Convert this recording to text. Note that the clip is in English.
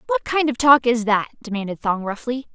What kind of talk is that? Demanded Thong roughly.